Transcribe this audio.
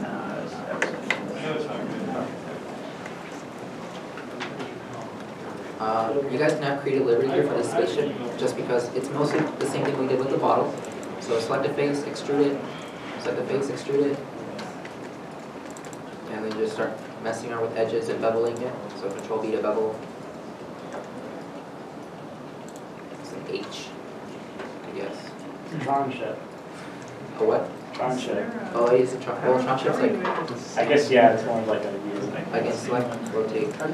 You guys can have creative liberty here for this spaceship, just because it's mostly the same thing we did with the bottle. So select a face, extrude it, select a face, extrude it, and then just start messing around with edges and beveling it. So Control B to bevel. It's an H, I guess. Tron ship. A what? Tron ship. Oh, it is a Tron. Well, Tron ship's like. I guess, yeah, it's more like a. I can select, rotate.